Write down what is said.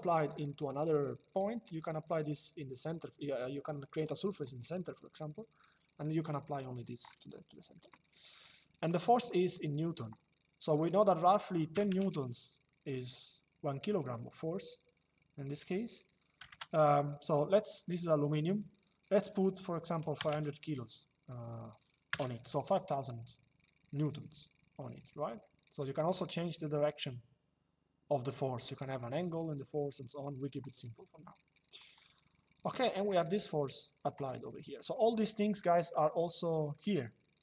applied into another point, you can apply this in the center. You can create a surface in the center, for example, and you can apply only this to the center. And the force is in Newton. So we know that roughly 10 newtons is 1 kilogram of force in this case. So this is aluminum. Let's put, for example, 500 kilos on it. So 5,000 newtons on it, right? So you can also change the direction of the force. You can have an angle in the force and so on. We keep it simple for now. Okay, and we have this force applied over here. So all these things, guys, are also here